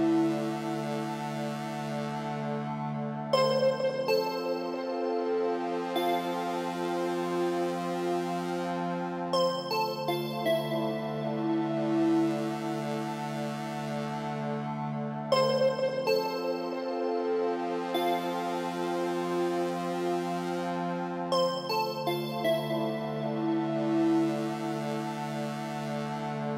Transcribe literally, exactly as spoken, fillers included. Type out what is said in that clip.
(no speech)